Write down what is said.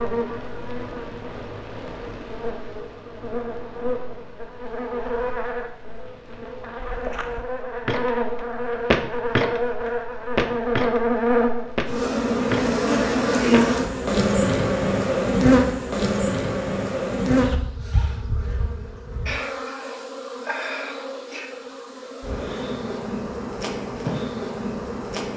(no speech)